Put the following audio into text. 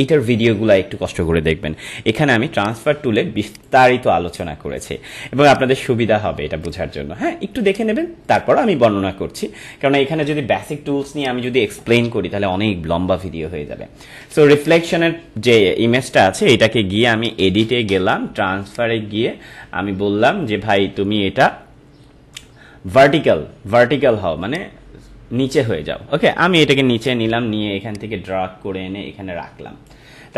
এটার ভিডিওগুলো একটু কষ্ট করে দেখবেন। এখানে আমি ট্রান্সফার টুলের বিস্তারিত আলোচনা করেছি এবং আপনাদের সুবিধা হবে এটা বোঝার জন্য। হ্যাঁ, একটু দেখে নেবেন, তারপর আমি বর্ণনা করছি, কারণ এখানে যদি বেসিক টুলস নিয়ে আমি যদি এক্সপ্লেইন করি তাহলে অনেক লম্বা ভিডিও হয়ে যাবে। সো রিফ্লেকশনের যে ইমেজটা আছে এটাকে গিয়ে আমি এডিটে গেলাম, ট্রান্সফারে গিয়ে আমি বললাম যে ভাই তুমি এটা ভার্টিক্যাল হও, মানে নিচে হয়ে যাও। ওকে, আমি এটাকে নিচে নিলাম, নিয়ে এখান থেকে ড্র্যাগ করে এনে এখানে রাখলাম।